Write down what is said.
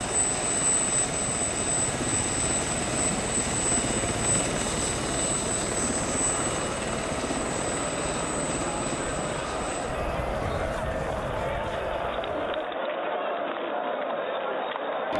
(no speech)